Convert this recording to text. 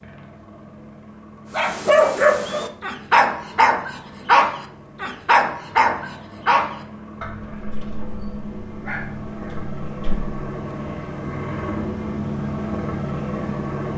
(no speech)